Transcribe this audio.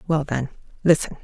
Well then, listen.